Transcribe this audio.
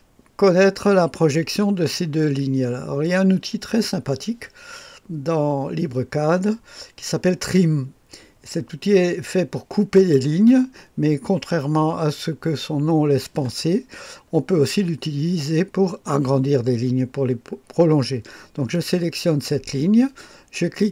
connaître la projection de ces deux lignes. Alors, il y a un outil très sympathique dans LibreCAD qui s'appelle Trim. Cet outil est fait pour couper les lignes, mais contrairement à ce que son nom laisse penser, on peut aussi l'utiliser pour agrandir des lignes, pour les prolonger. Donc je sélectionne cette ligne, je clique